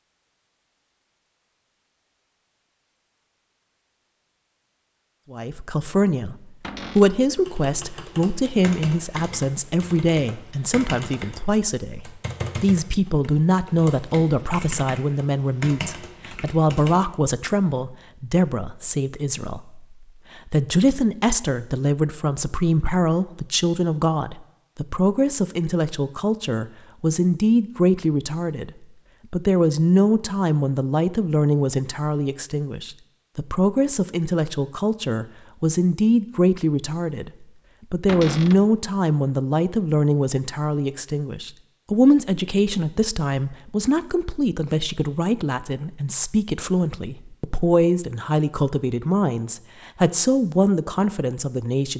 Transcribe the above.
Wife, Calphurnia, who at his request wrote to him in his absence every day, and sometimes even twice a day. These people do not know that Older prophesied when the men were mute, that while Barak was a tremble, Deborah saved Israel. That Judith and Esther delivered from supreme peril the children of God. The progress of intellectual culture was indeed greatly retarded, but there was no time when the light of learning was entirely extinguished. The progress of intellectual culture was indeed greatly retarded, but there was no time when the light of learning was entirely extinguished. A woman's education at this time was not complete unless she could write Latin and speak it fluently. The poised and highly cultivated minds had so won the confidence of the nation